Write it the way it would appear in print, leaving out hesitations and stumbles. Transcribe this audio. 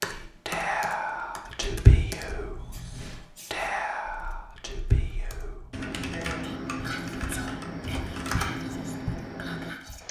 Dare to be you. Dare to be you.